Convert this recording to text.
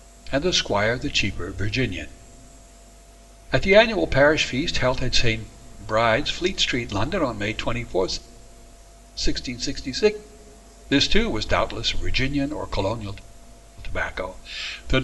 and the Squire the cheaper Virginian. At the annual parish feast held at St. Bride's, Fleet Street, London, on May 24th, 1666, this too was doubtless Virginian or colonial tobacco. The